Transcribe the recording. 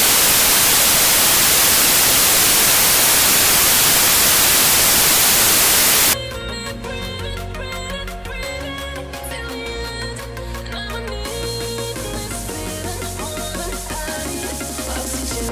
(no speech)